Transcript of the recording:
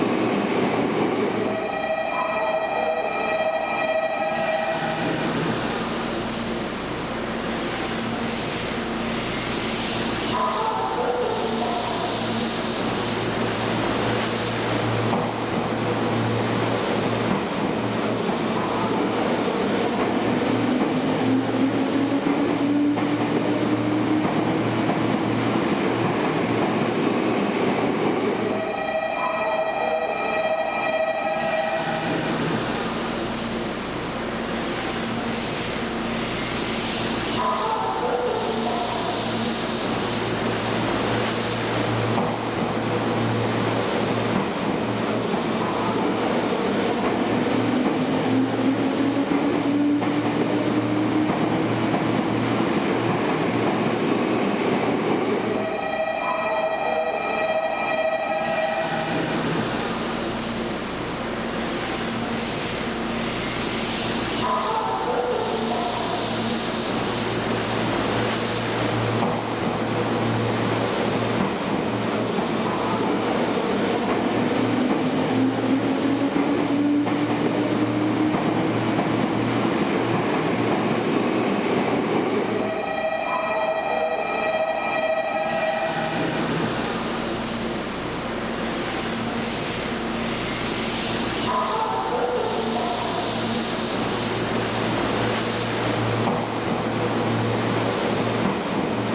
(no speech)